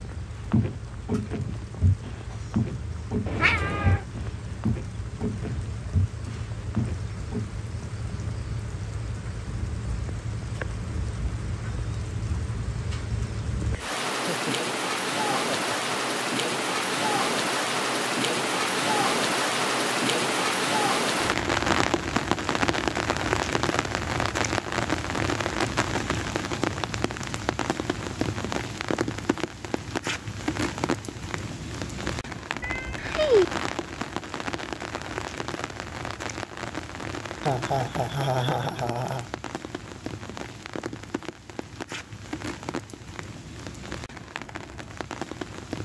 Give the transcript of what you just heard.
(no speech)